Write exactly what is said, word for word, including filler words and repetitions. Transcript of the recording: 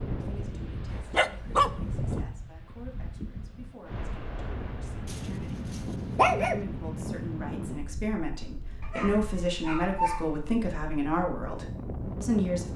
Phase duty test success by a court of experts before it was given to a Women hold certain rights in experimenting that no physician or medical school would think of having in our world. Years and years of